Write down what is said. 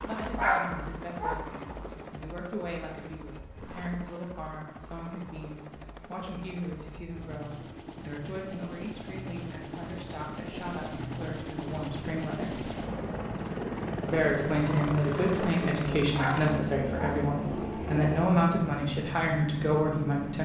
Scientists argue it's his best medicine. He worked away like a beaver, caring for the farm, sowing his beans, watching eagerly to see them grow, and rejoicing over each green leaf and slender stalk that shot up and flourished in the warm spring weather. Vera explained to him that a good plant education was necessary for everyone, and that no amount of money should hire him to go where he might be tempted.